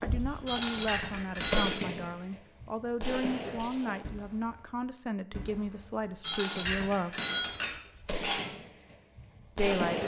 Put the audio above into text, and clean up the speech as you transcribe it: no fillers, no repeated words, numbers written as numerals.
I do not love you less on that account, my darling, although during this long night you have not condescended to give me the slightest proof of your love." Daylight